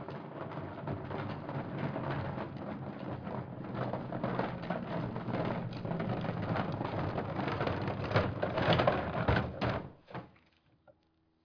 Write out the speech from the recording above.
(no speech)